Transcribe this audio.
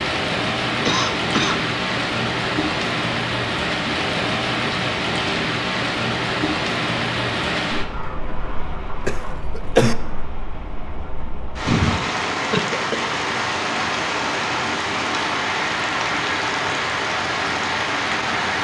(no speech)